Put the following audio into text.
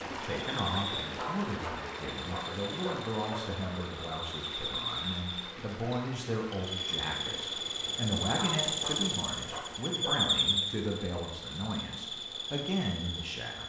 Bacon off, more than likely, the Lord brought to him the blouses put on, and the boys their old jackets, and the wagonette to be harnessed, with Brownie, to the bailiff's annoyance, again in the shadow.